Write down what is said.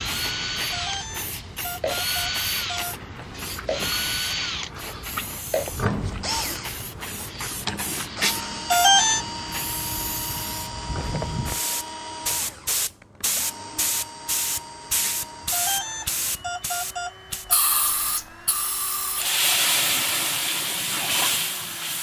(no speech)